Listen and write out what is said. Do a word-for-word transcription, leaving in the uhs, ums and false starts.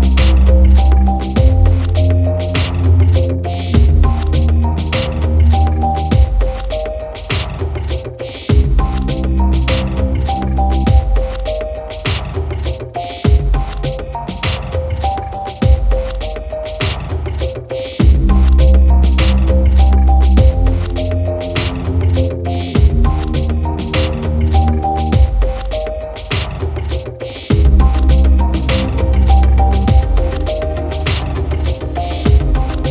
(no speech)